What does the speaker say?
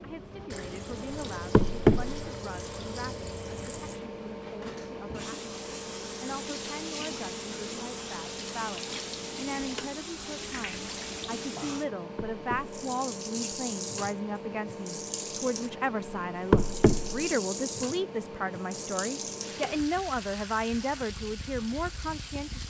I had stipulated for being allowed to take abundance of rugs and wrappings as protection from the cold of the upper atmosphere, and also 10 or a dozen good-sized bags of ballast. In an incredibly short time I could see little but a vast wall of blue plains rising up against me, towards whichever side I looked. Reader will disbelieve this part of my story, yet in no other have I endeavored to adhere more conscientiously